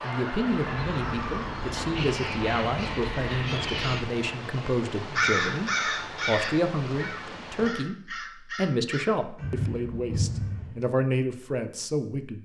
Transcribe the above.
In the opinion of many people, it seemed as if the Allies were fighting against a combination composed of Germany, Austria-Hungary, Turkey, and Mr. Shaw. If laid waste, and of our native France so wicked.